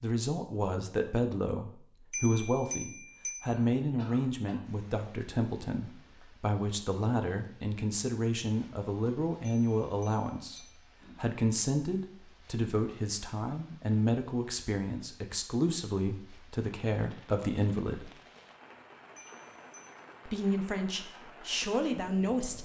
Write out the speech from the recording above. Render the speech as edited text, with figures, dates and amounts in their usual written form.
The result was that Bedloe, who was wealthy, had made an arrangement with Dr. Templeton, by which the latter, in consideration of a liberal annual allowance, had consented to devote his time and medical experience exclusively to the care of the invalid. Being in French, surely thou knowest